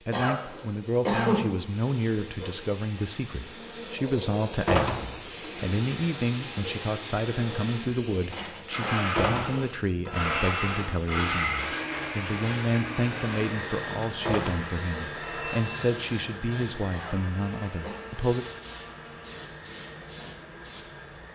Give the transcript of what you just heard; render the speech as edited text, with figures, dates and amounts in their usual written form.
At night, when the girl found she was no nearer to discovering the secret, she resolved to ask, and in the evening, when she caught sight of him coming through the wood, she came down from the tree and begged him to tell her his name. Then the young man thanked the maiden for all she had done for him, and said she should be his wife and none other, and told her